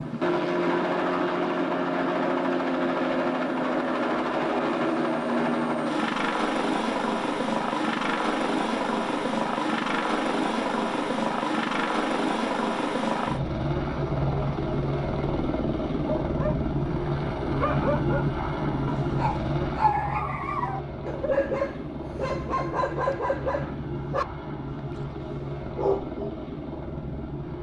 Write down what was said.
(no speech)